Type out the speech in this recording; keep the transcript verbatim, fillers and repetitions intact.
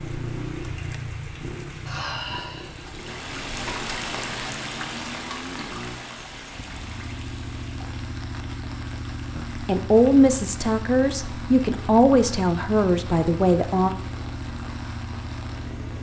And old Missus Tucker's, you can always tell hers by the way the